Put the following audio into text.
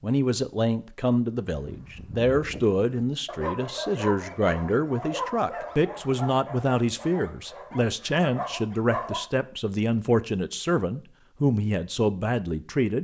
When he was at length come to the village, there stood in the street a scissors grinder with his truck. Fix was not without his fears lest chance should direct the steps of the unfortunate servant whom he had so badly treated.